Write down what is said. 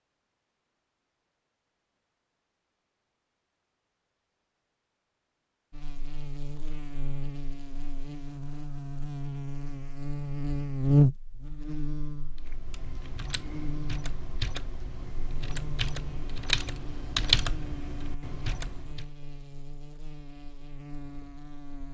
(no speech)